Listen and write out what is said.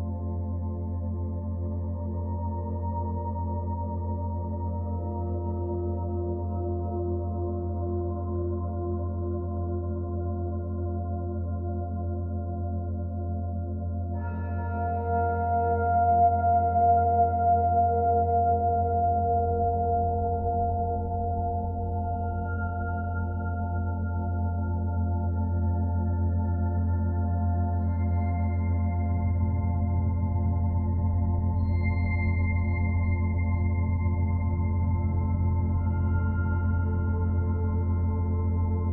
(no speech)